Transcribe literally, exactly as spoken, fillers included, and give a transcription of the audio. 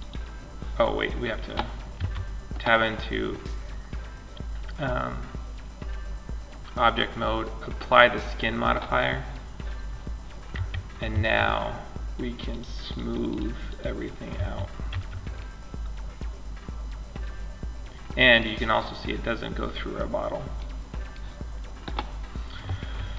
Oh wait, we have to tab into um, object mode, apply the skin modifier, and now we can smooth everything out. And you can also see it doesn't go through our bottle.